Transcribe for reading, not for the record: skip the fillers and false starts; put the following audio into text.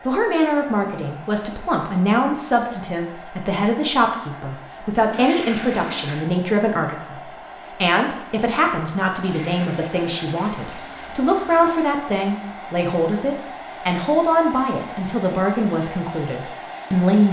Her manner of marketing was to plump a noun substantive at the head of the shopkeeper without any introduction in the nature of an article, and, if it happened not to be the name of the thing she wanted, to look round for that thing, lay hold of it, and hold on by it until the bargain was concluded.